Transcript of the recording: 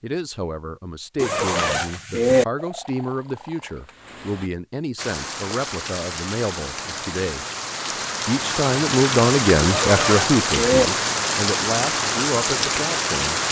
It is, however, a mistake to imagine that the cargo steamer of the future will be in any sense a replica of the mailboat of today. Each time it moved on again after a hoop or two, and at last drew up at the platform,